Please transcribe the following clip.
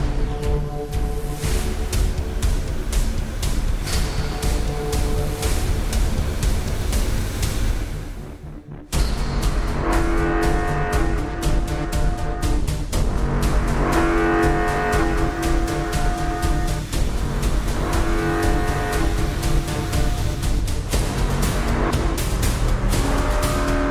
(no speech)